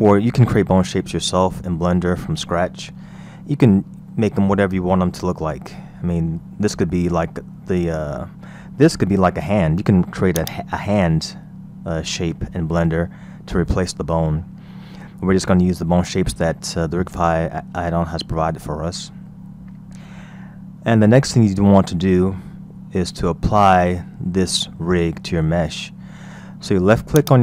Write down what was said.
or you can create bone shapes yourself in Blender from scratch. You can make them whatever you want them to look like. I mean, this could be like a hand. You can create a hand shape in Blender to replace the bone. We're just going to use the bone shapes that the Rigify add-on has provided for us. And the next thing you want to do is to apply this rig to your mesh. So you left click on